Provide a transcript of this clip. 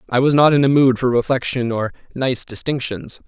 I was not in a mood for reflection or nice distinctions.